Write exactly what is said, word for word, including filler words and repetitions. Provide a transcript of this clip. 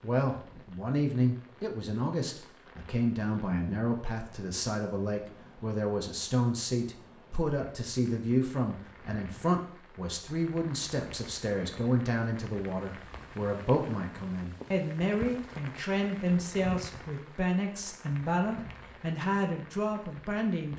Well, one evening, it was in August, I came down by a narrow path to the side of a lake where there was a stone seat put up to see the view from, and in front was three wooden steps of stairs going down into the water where a boat might come in. And Mary and Trent themselves with bannocks and butter, and had a drop of brandy